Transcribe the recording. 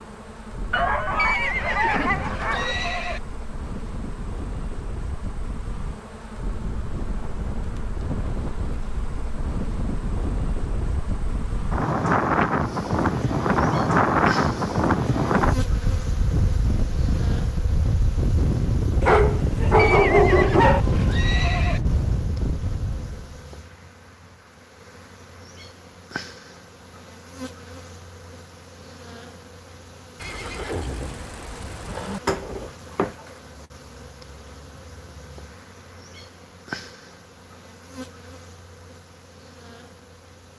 (no speech)